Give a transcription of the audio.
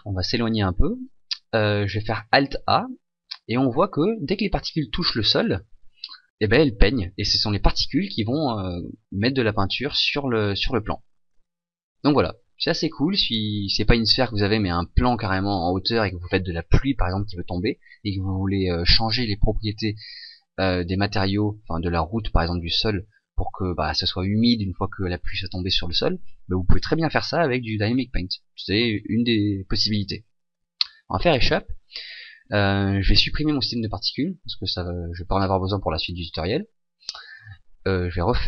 On va s'éloigner un peu. Je vais faire Alt A. Et on voit que dès que les particules touchent le sol, eh ben elles peignent. Et ce sont les particules qui vont mettre de la peinture sur le plan. Donc voilà, c'est assez cool. Si c'est pas une sphère que vous avez, mais un plan carrément en hauteur et que vous faites de la pluie par exemple qui veut tomber, et que vous voulez changer les propriétés des matériaux, enfin de la route par exemple du sol, pour que ça soit humide une fois que la pluie soit tombée sur le sol, vous pouvez très bien faire ça avec du Dynamic Paint. C'est une des possibilités. On va faire échappe. Je vais supprimer mon système de particules, parce que je vais pas en avoir besoin pour la suite du tutoriel. Je vais refaire